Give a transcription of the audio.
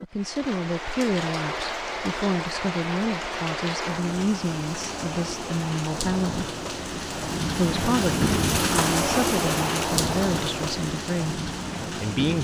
A considerable period elapsed before I discovered one of the causes of the uneasiness of this amiable family. It was poverty, and suffered under it in a very distressing degree. In being